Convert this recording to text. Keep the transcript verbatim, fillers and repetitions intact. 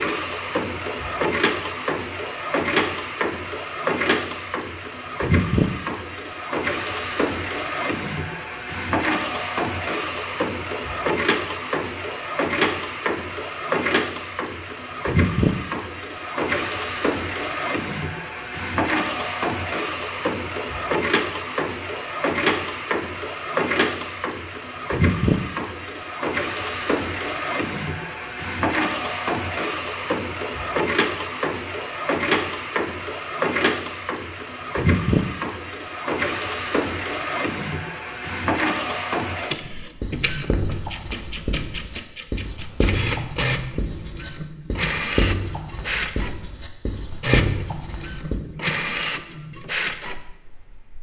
(no speech)